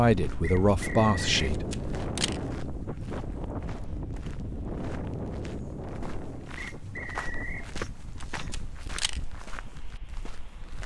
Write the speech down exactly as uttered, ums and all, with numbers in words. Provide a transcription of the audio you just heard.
provided with a rough bath sheet.